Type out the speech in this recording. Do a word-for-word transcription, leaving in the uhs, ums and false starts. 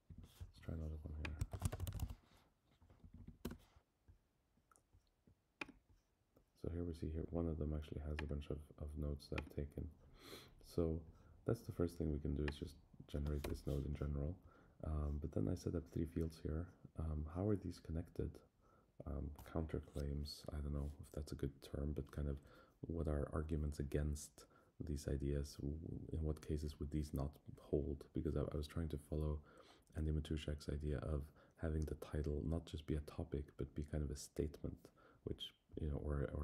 Let's try another one here. So here we see here, one of them actually has a bunch of, of nodes that I've taken. So that's the first thing we can do, is just generate this node in general. Um, but then I set up three fields here. Um, how are these connected? Um, counterclaims, I don't know if that's a good term, but kind of what are arguments against these ideas? In what cases would these not hold? Because I, I was trying to follow Andy Matuszak's idea of having the title not just be a topic, but be kind of a statement, which, you know, or, or